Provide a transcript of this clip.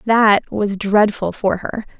That was dreadful for her.